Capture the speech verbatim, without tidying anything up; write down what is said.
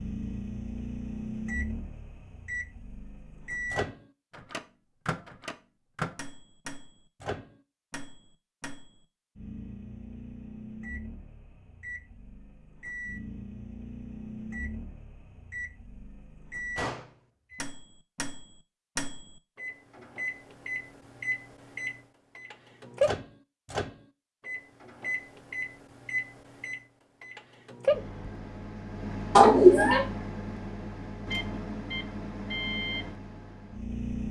Good.